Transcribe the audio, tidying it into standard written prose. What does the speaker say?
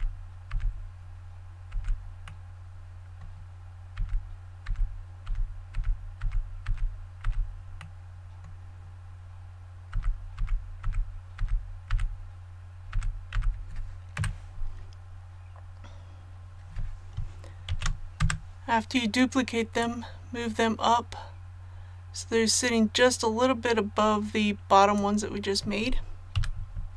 After you duplicate them, move them up so they're sitting just a little bit above the bottom ones that we just made.